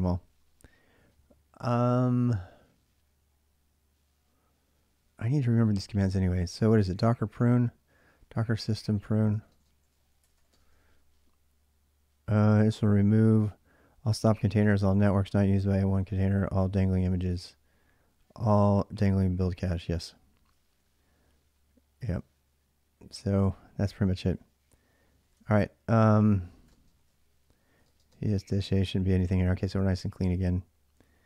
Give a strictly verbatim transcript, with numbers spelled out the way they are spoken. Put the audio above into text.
Well, um, I need to remember these commands anyway. So what is it? Docker prune, Docker system prune. Uh, this will remove all stop containers, all networks not used by one container, all dangling images, all dangling build cache. Yes. Yep. So that's pretty much it. All right. Um, yes, this shouldn't be anything here. Okay, so we're nice and clean again.